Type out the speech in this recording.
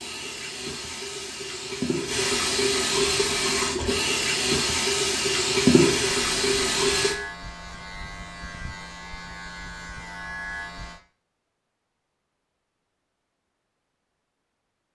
(no speech)